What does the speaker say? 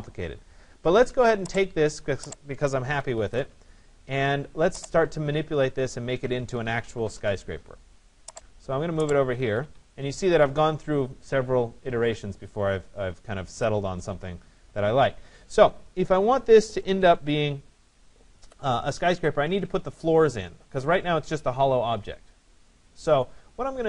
complicated. But let's go ahead and take this because I'm happy with it, and let's start to manipulate this and make it into an actual skyscraper. So I'm going to move it over here, and you see that I've gone through several iterations before I've kind of settled on something that I like. So if I want this to end up being a skyscraper, I need to put the floors in, because right now it's just a hollow object. So what I'm going